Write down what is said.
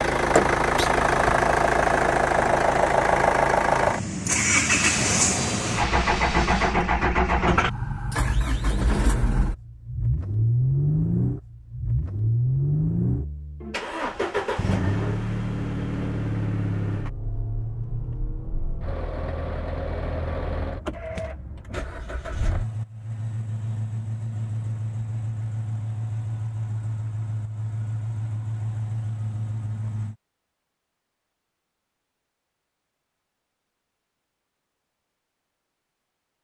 (no speech)